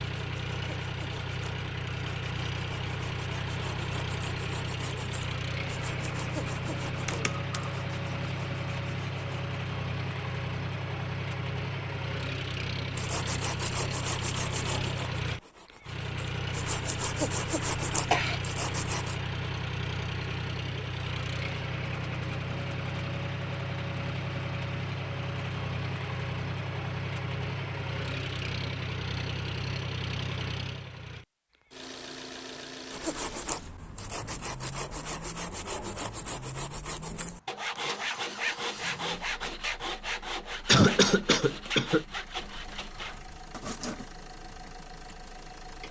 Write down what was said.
(no speech)